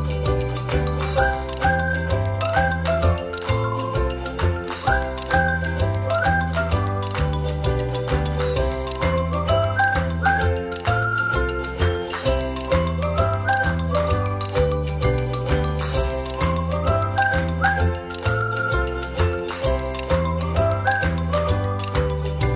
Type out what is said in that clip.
(no speech)